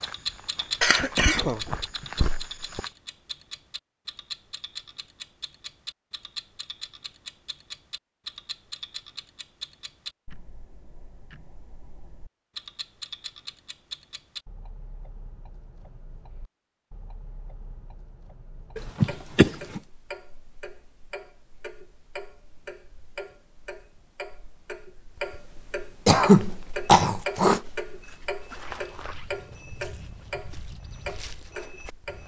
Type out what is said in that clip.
(no speech)